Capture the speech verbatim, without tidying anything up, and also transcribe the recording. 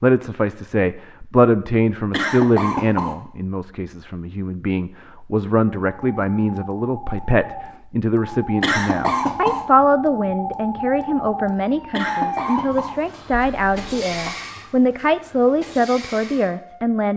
Let it suffice to say, blood obtained from a still living animal, in most cases from a human being, was run directly by means of a little pipette into the recipient canal. Ice followed the wind and carried him over many countries until the strength died out of the air, when the kite slowly settled toward the earth and landed